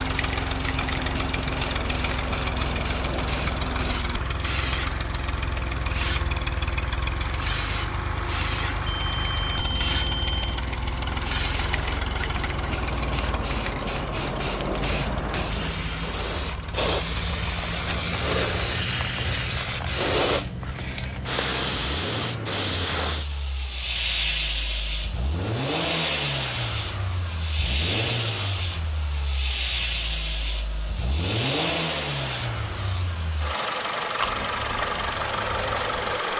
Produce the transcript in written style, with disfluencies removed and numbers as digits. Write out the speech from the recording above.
(no speech)